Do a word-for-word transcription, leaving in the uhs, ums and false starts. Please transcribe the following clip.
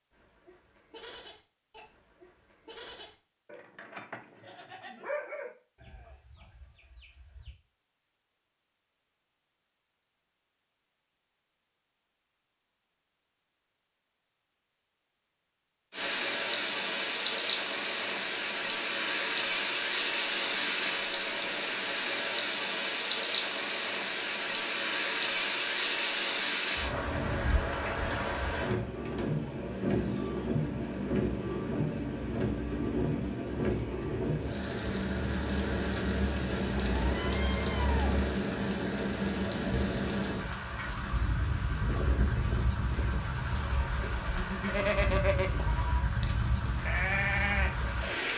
(no speech)